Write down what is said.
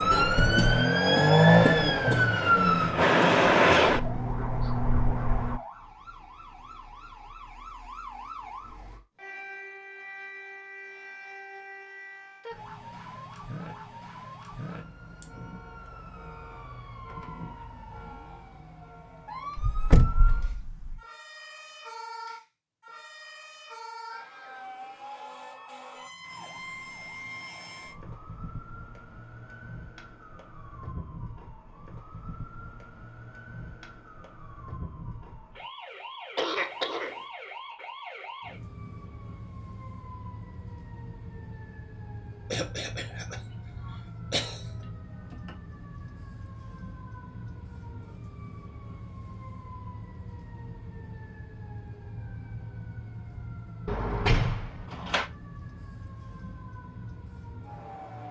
(no speech)